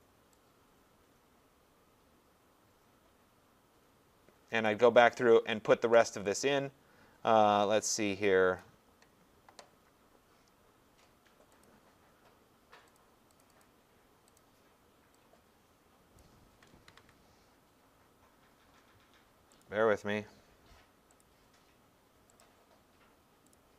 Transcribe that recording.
And I'd go back through and put the rest of this in. Let's see here. Bear with me.